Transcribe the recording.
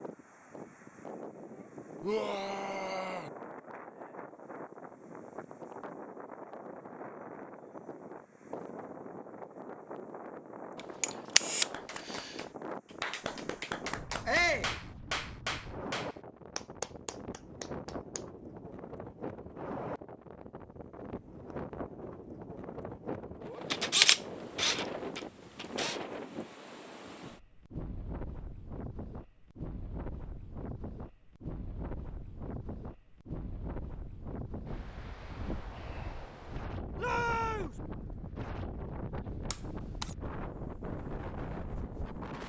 Hey!